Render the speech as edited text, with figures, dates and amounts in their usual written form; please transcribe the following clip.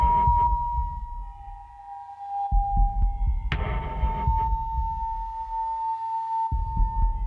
(no speech)